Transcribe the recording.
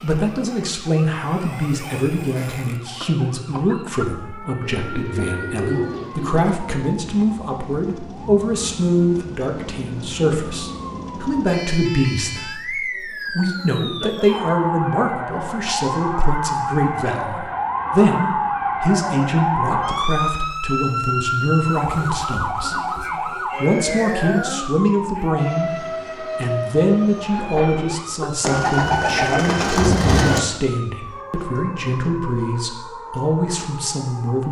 But that doesn't explain how the bees ever began to make humans work for them, objected Van Ellen. The craft commenced to move upward over a smooth, dark-tan surface. Coming back to the bees, we note that they are remarkable for several points of great value. Then, his agent brought the craft to one of those nerve-wracking stops. Once more came swimming of the brain, and then the geologist saw something that challenged his understanding. A very gentle breeze, always from some northern